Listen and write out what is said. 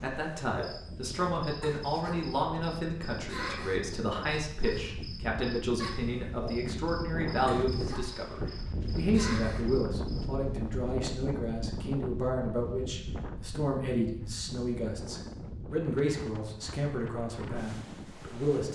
At that time, Nostromo had been already long enough in the country to raise to the highest pitch Captain Mitchell's opinion of the extraordinary value of his discovery. We hastened after Willis, plodding through dry, snowy grass, and came to a barn about which the storm eddied in snowy gusts. Red and gray squirrels scampered across our path, but Willis